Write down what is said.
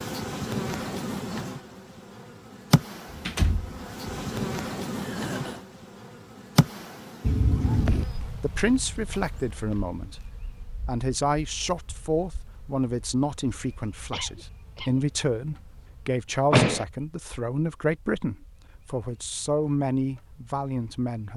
The prince reflected for a moment, and his eye shot forth one of its not infrequent flashes. In return, gave Charles II the throne of Great Britain, for which so many valiant men